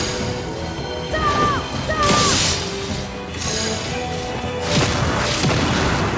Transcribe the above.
(no speech)